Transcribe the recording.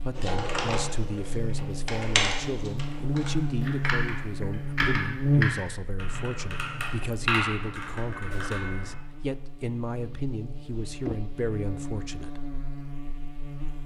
But then, as to the affairs of his family and children, in which indeed, according to his own opinion, he was also very fortunate, because he was able to conquer his enemies, yet, in my opinion, he was herein very unfortunate.